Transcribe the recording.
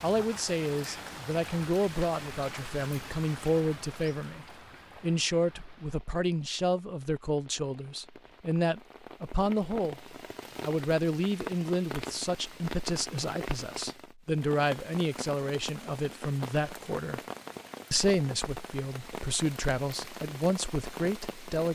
All I would say is that I can go abroad without your family coming forward to favor me. In short, with a parting shove of their cold shoulders. And that, upon the whole, I would rather leave England with such impetus as I possess, than derive any acceleration of it from that quarter. Say, Miss Whitfield, pursued Traddles, at once with great delicacy